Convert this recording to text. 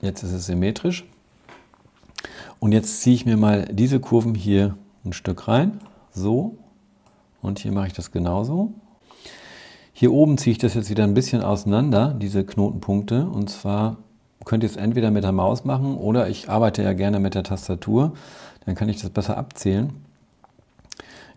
Jetzt ist es symmetrisch. Und jetzt ziehe ich mir mal diese Kurven hier ein Stück rein. So. Und hier mache ich das genauso. Hier oben ziehe ich das jetzt wieder ein bisschen auseinander, diese Knotenpunkte. Und zwar könnt ihr es entweder mit der Maus machen oder ich arbeite ja gerne mit der Tastatur. Dann kann ich das besser abzählen.